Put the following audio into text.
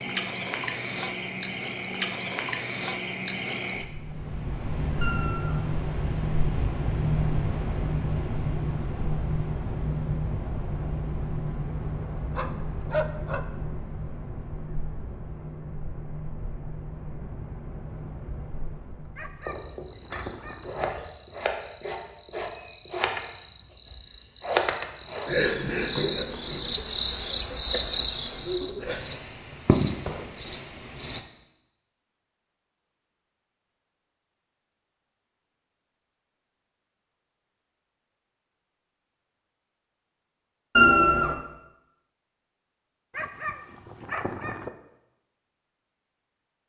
(no speech)